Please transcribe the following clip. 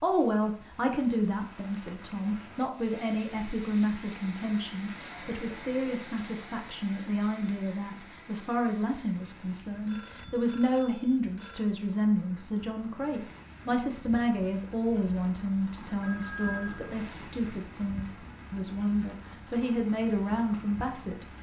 "Oh, well, I can do that then," said Tom, not with any epigrammatic intention, but with serious satisfaction at the idea that, as far as Latin was concerned, there was no hindrance to his resembling Sir John Craik. "My sister Maggie is always wanting to tell me stories, but they're stupid things," was wonder, for he had made a round from Basset,